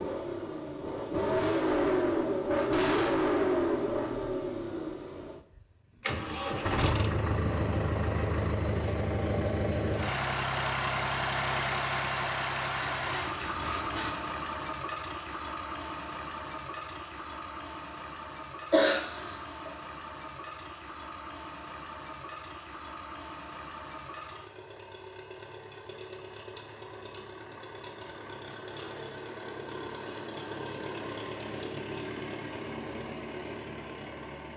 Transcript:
(no speech)